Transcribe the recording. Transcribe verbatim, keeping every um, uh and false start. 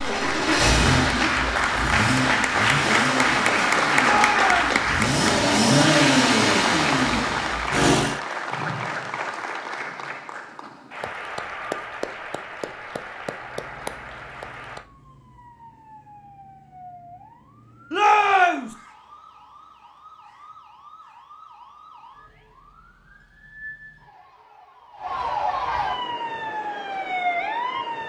(no speech)